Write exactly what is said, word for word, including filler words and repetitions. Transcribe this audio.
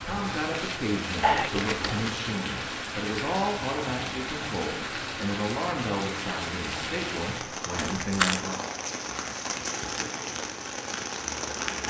Tom got up occasionally to look at the machine, but it was all automatically controlled, and an alarm bell would sound in the stable when anything went wrong.